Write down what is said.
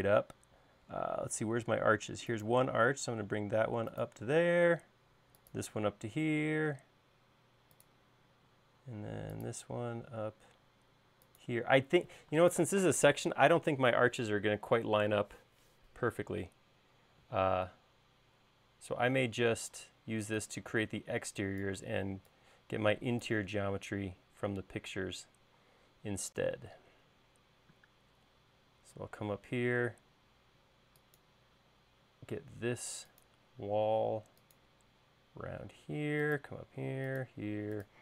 up. Let's see, where's my arches? Here's one arch, so I'm going to bring that one up to there, this one up to here, and then this one up here. I think, you know what, since this is a section, I don't think my arches are going to quite line up perfectly. So I may just use this to create the exteriors and get my interior geometry from the pictures instead. So I'll come up here, get this wall around here, come up here, here,